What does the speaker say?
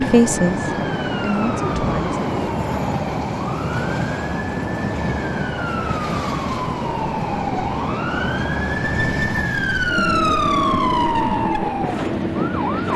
faces, and once or twice